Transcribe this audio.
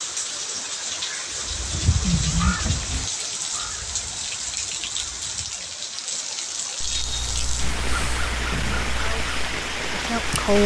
Cold.